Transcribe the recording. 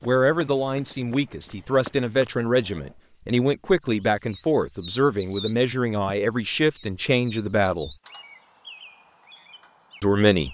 Wherever the line seemed weakest, he thrust in a veteran regiment, and he went quickly back and forth, observing with a measuring eye every shift and change of the battle. There were many.